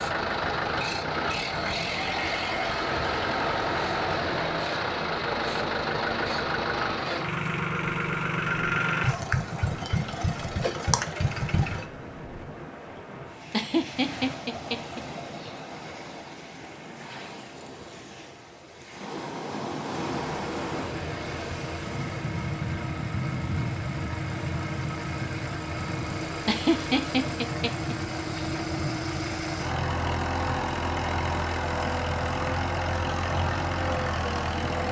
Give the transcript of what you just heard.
(no speech)